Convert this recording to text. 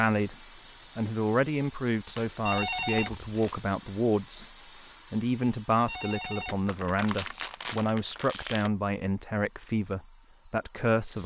rallied and had already improved so far as to be able to walk about the wards, and even to bask a little upon the verandah, when I was struck down by enteric fever, that curse of